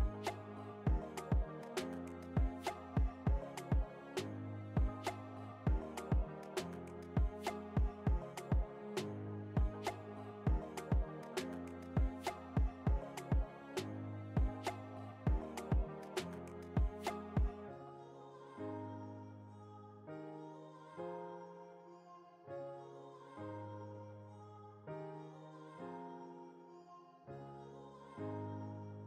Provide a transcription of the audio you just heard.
(no speech)